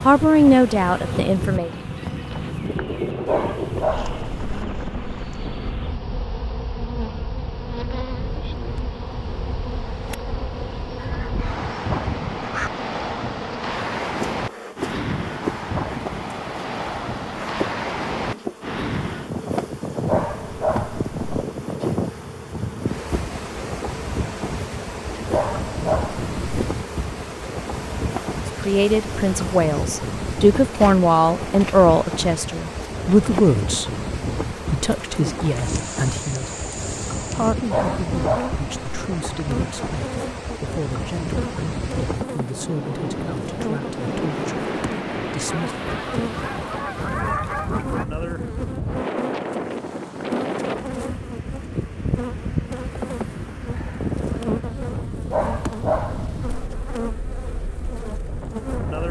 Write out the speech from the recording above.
harboring no doubt of the information. Created Prince of Wales, Duke of Cornwall, and Earl of Chester. With the words, he touched his ear and healed. Hardly had the word reached the true stimulants before the gentle breath whom the servant had come to grant and torture dismissed. Another.